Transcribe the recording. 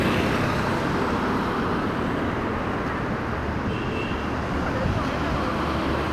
(no speech)